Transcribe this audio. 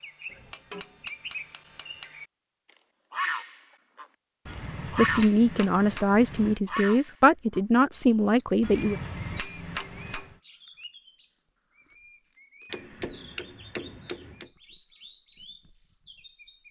Lifting meek and honest eyes to meet his gaze, but it did not seem likely that you would.